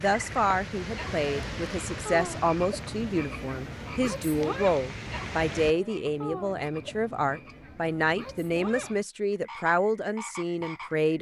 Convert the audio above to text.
Thus far, he had played, with his success almost too uniform, his dual role. By day, the amiable amateur of art. By night, the nameless mystery that prowled unseen and preyed